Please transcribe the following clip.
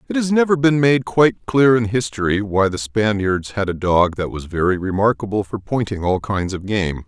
It has never been made quite clear in history why the Spaniards had a dog that was very remarkable for pointing all kinds of game.